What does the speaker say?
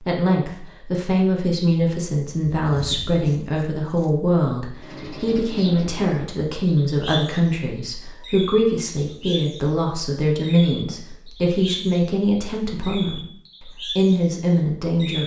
At length, the fame of his munificence and valor spreading over the whole world, he became a terror to the kings of other countries, who grievously feared the loss of their dominions if he should make any attempt upon them. In his imminent danger of